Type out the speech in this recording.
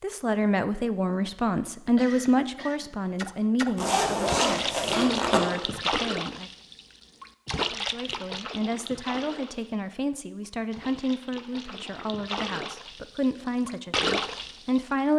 This letter met with a warm response, and there was much correspondence and meetings of the parents and the Episcopalian. Joyfully, and as the title had taken our fancy, we started hunting for a blue picture all over the house, but couldn't find such a thing, and finally